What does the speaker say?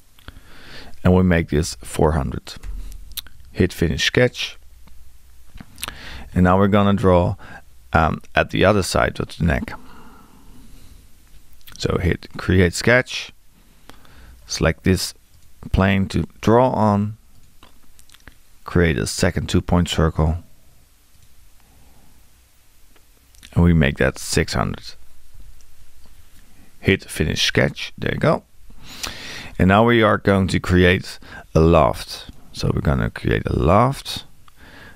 And we make this 400. Hit finish sketch. And now we're gonna draw at the other side of the neck. So hit create sketch, select this plane to draw on, create a second 2-point circle, and we make that 600. Hit finish sketch, there you go. And now we are going to create a loft. So we're gonna create a loft.